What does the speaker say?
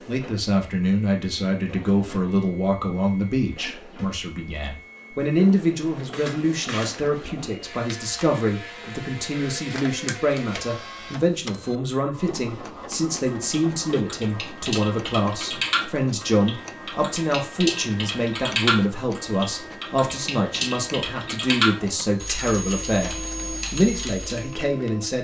Late this afternoon, I decided to go for a little walk along the beach, Mercer began. When an individual has revolutionized therapeutics by his discovery of the continuous evolution of brain matter, conventional forms are unfitting, since they would seem to limit him to one of a class. Friend John, up to now fortune has made that woman of help to us. After tonight she must not have to do with this so terrible affair. Minutes later he came in and said,